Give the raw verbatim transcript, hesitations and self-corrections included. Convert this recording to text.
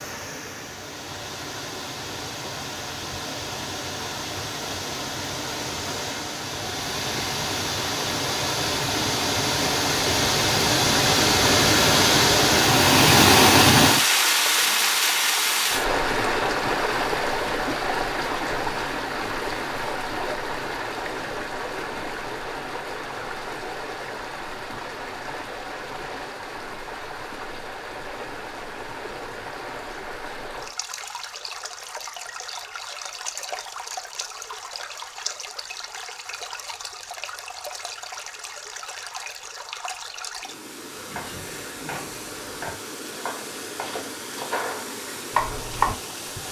(no speech)